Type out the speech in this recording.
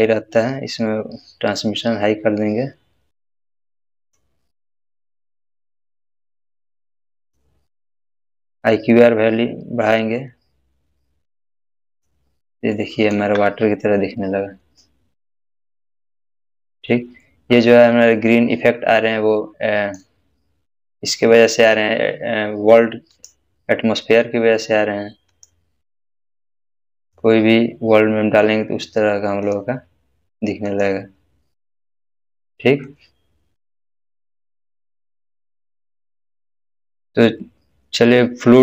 रहता है, इसमें ट्रांसमिशन हाई कर देंगे। IQR वैल्यू बढ़ाएंगे, ये देखिए हमारा वाटर की तरह दिखने लगा। ठीक, ये जो है हमारे ग्रीन इफेक्ट आ रहे हैं वो इसके वजह से आ रहे हैं, वर्ल्ड एटमॉस्फेयर की वजह से आ रहे हैं। कोई भी वर्ल्ड में हम डालेंगे तो उस तरह का हम लोगों का दिखने लगेगा। ठीक, तो चलिए फ्लूड